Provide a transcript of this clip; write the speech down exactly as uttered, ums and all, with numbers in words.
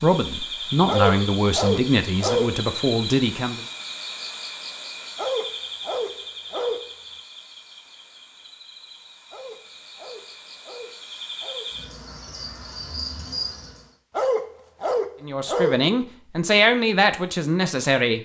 Robin, not knowing the worse indignities that were to befall Diddy come to... in your scrivening, and say only that which is necessary.